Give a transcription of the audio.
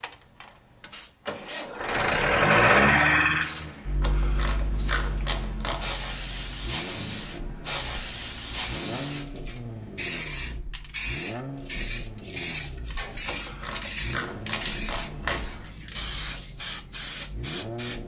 (no speech)